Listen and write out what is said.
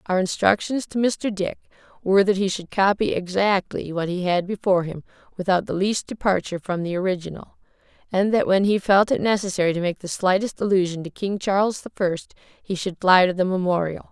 Our instructions to Mr. Dick were that he should copy exactly what he had before him without the least departure from the original, and that when he felt it necessary to make the slightest allusion to King Charles I, he should fly to the memorial.